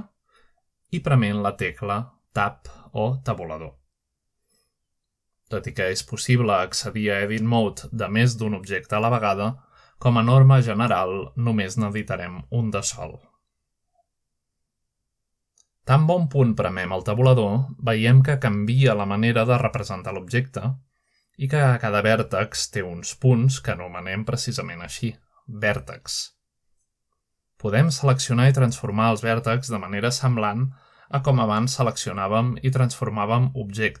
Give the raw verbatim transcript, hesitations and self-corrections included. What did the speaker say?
i prement la tecla Tab o tabulador. Tot i que és possible accedir a Edit Mode de més d'un objecte a la vegada, com a norma general només n'editarem un de sol. Tan bon punt premem el tabulador, veiem que canvia la manera de representar l'objecte i que cada vèrtex té uns punts que anomenem precisament així, vèrtex. Podem seleccionar i transformar els vèrtex de manera semblant a com abans seleccionàvem i transformàvem objectes